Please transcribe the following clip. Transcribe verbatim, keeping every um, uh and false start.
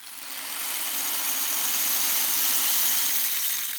(no speech)